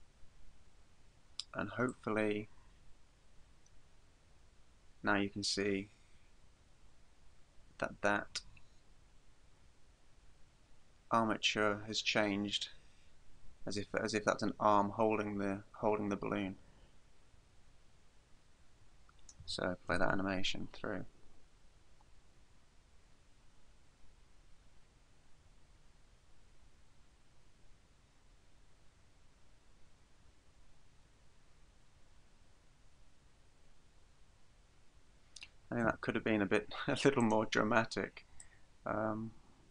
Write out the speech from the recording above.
And hopefully now you can see that that armature has changed, as if that's an arm holding the balloon. So play that animation through. I think that could have been a little more dramatic.